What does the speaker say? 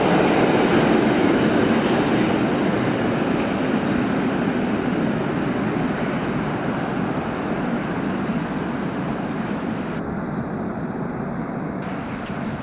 (no speech)